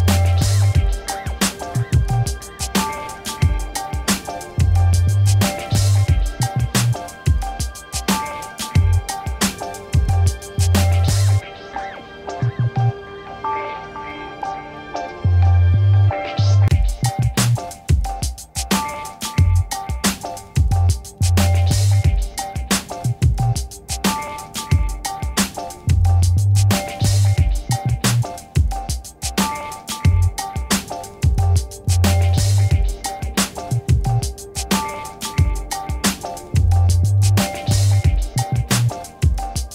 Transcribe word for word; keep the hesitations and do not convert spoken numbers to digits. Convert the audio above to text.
(no speech)